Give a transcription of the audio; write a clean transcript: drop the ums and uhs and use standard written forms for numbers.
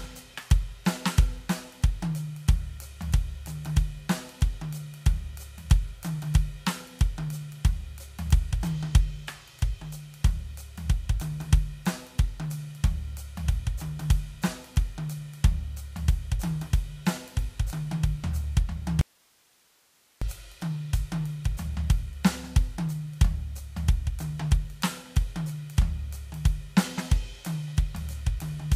(no speech)